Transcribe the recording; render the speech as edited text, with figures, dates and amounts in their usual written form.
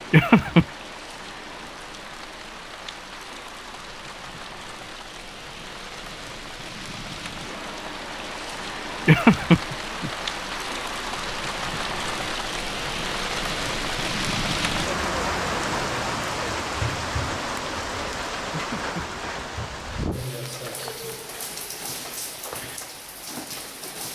(no speech)